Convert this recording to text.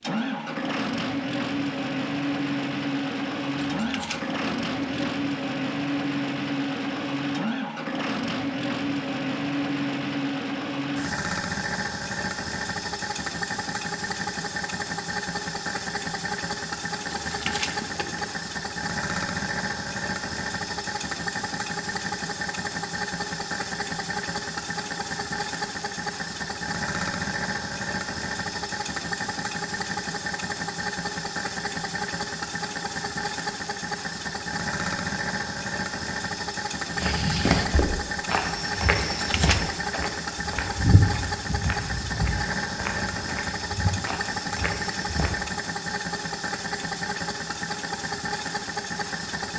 (no speech)